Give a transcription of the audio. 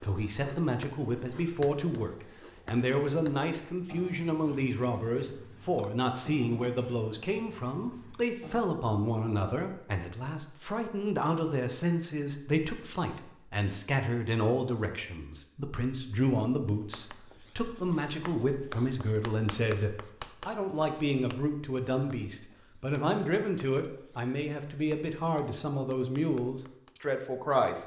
So he set the magical whip as before to work, and there was a nice confusion among these robbers, for, not seeing where the blows came from, they fell upon one another, and at last, frightened out of their senses, they took flight, and scattered in all directions. The prince drew on the boots, took the magical whip from his girdle, and said, "I don't like being a brute to a dumb beast, but if I'm driven to it, I may have to be a bit hard to some of those mules." Dreadful cries.